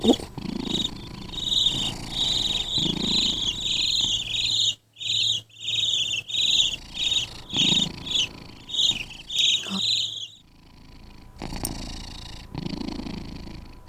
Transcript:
(no speech)